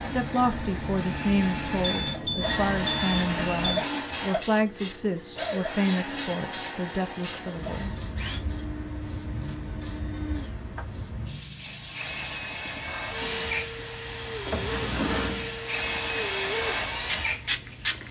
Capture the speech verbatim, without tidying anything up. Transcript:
Step lofty, for this name is told, as far as cannon dwell, where flags exist, where fame exports, where death looks for the gold.